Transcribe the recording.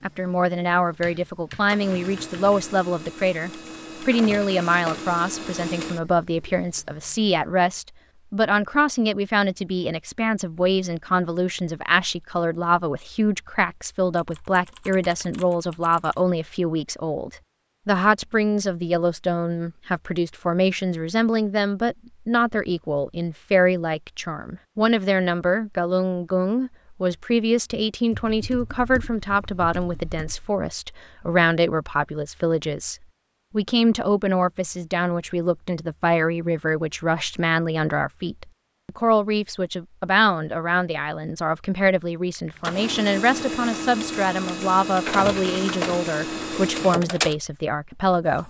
After more than an hour of very difficult climbing, we reached the lowest level of the crater, pretty nearly a mile across, presenting from above the appearance of a sea at rest, but on crossing it we found it to be an expanse of waves and convolutions of ashy-colored lava with huge cracks filled up with black iridescent rolls of lava only a few weeks old. The hot springs of the Yellowstone have produced formations resembling them, but not their equal in fairy-like charm. One of their number, Galunggung, was previous to 1822 covered from top to bottom with a dense forest. Around it were populous villages. We came to open orifices down which we looked into the fiery river which rushed madly under our feet. The coral reefs which abound around the islands are of comparatively recent formation and rest upon a substratum of lava probably ages older, which forms the base of the archipelago.